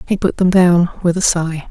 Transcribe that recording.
He put them down with a sigh.